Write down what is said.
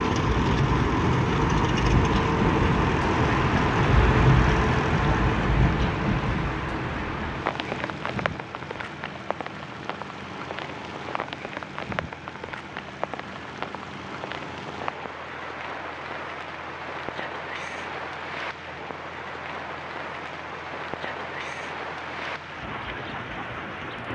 (no speech)